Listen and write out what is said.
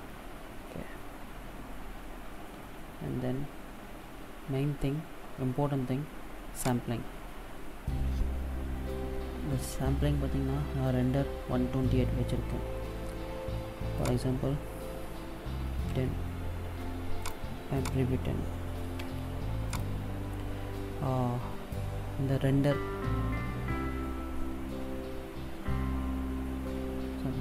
Okay. And then main thing, important thing, sampling. The sampling பார்த்தீங்கன்னா render 128 வச்சிருக்கேன். For example 10 and preview 10. The render